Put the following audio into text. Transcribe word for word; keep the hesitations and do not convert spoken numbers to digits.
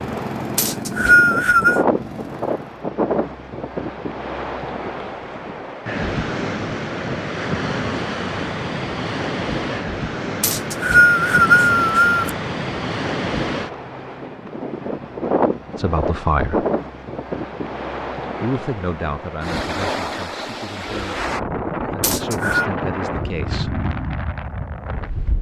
It's about the fire. You will think no doubt that I'm in possession of some secret information, and to a certain extent that is the case.